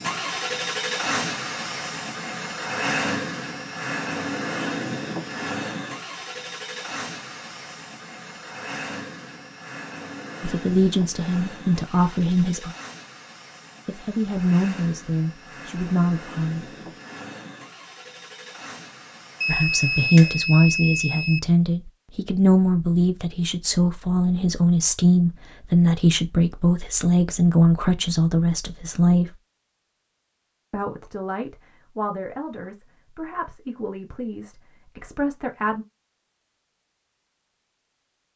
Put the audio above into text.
as if allegiance to him, and to offer him his arm. If Hetty had known he was there, she would not have cried. Perhaps have behaved as wisely as he had intended. He could no more believe that he should so fall in his own esteem than that he should break both his legs and go on crutches all the rest of his life. About with delight, while their elders, perhaps equally pleased, expressed their admiration